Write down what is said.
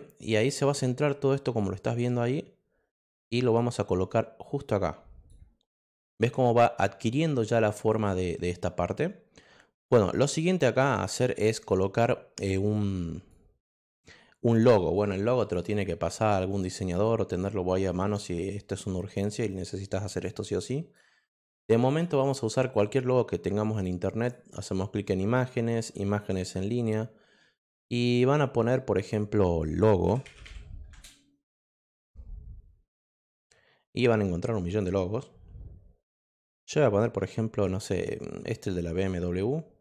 Y ahí se va a centrar todo esto como lo estás viendo ahí. Y lo vamos a colocar justo acá. ¿Ves cómo va adquiriendo ya la forma de esta parte? Bueno, lo siguiente acá a hacer es colocar un logo. Bueno, el logo te lo tiene que pasar a algún diseñador o tenerlo ahí a mano si esto es una urgencia y necesitas hacer esto sí o sí. De momento vamos a usar cualquier logo que tengamos en internet. Hacemos clic en imágenes, imágenes en línea. Y van a poner, por ejemplo, logo. Y van a encontrar un millón de logos. Yo voy a poner, por ejemplo, no sé, este el de la BMW.